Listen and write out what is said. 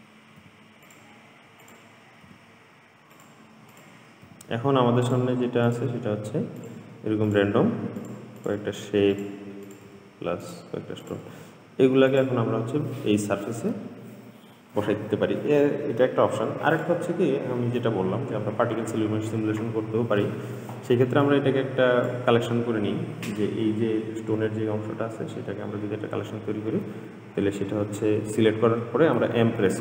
এখন আমাদের সামনে যেটা আছে সেটা হচ্ছে এরকম র্যান্ডম কয়েকটা শেপ প্লাস কয়েকটা স্টোন, এগুলাকে এখন আমরা হচ্ছে এই সারফেসে বসাই দিতে পারি। এটা একটা অপশান। আরেকটা হচ্ছে কি, আমি যেটা বললাম যে আমরা পার্টিকেল সিমুলেশন করতেও পারি। সেই ক্ষেত্রে আমরা এটাকে একটা কালেকশন করে নিই, যে এই যে স্টোনের যে অংশটা আছে সেটাকে আমরা যদি একটা কালেকশন তৈরি করি, তাহলে সেটা হচ্ছে সিলেক্ট করার পরে আমরা এম প্রেস